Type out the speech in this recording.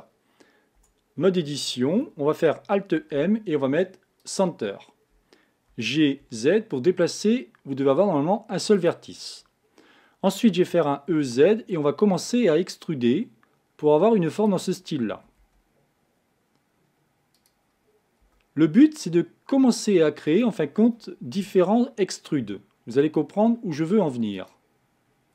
Mode édition, on va faire Alt-M et on va mettre Center. G, Z, pour déplacer, vous devez avoir normalement un seul vertice. Ensuite, je vais faire un EZ et on va commencer à extruder pour avoir une forme dans ce style-là. Le but, c'est de commencer à créer, en fin de compte, différents extrudes. Vous allez comprendre où je veux en venir.